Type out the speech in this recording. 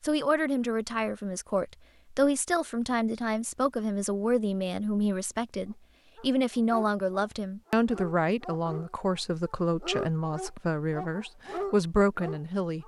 so he ordered him to retire from his court, though he still from time to time spoke of him as a worthy man whom he respected, even if he no longer loved him. Down to the right, along the course of the Kolocha and Moskva rivers, was broken and hilly,